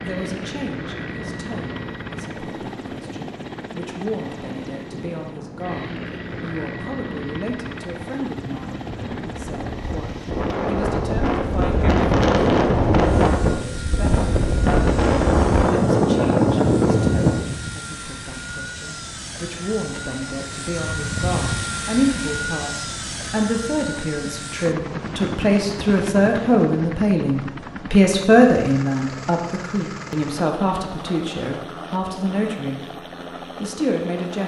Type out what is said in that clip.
There was a change in his tone as he put that question, which warned Benedict to be on his guard. "You are probably related to a friend of mine," he said quietly. He was determined to find out. There was a change in his tone as he put that question, which warned Benedict to be on his guard. An interval passed, and the third appearance of Trim took place through a third hole in the paling, pierced further inland up the creek, himself half to Petruchio, half to the notary. The steward made a gesture.